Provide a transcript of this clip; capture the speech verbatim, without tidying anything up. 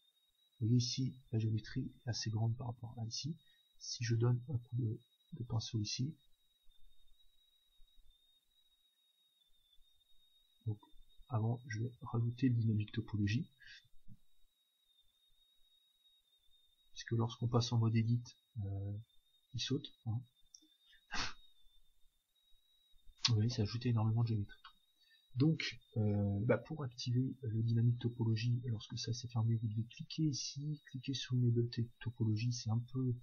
Vous voyez ici, la géométrie est assez grande par rapport à ici. Si je donne un coup de, de pinceau ici, donc avant je vais rajouter le dynamique topologie, puisque lorsqu'on passe en mode edit, euh, il saute. Hein. Vous voyez, ça a ajouté énormément de géométrie. Donc, euh, bah pour activer le dynamique topologie, lorsque ça s'est fermé, vous devez cliquer ici, cliquer sur le modèle topologie, c'est un peu